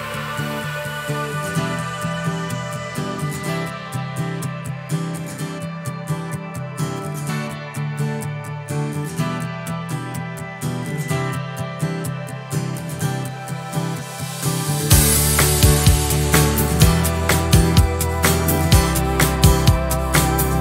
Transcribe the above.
(no speech)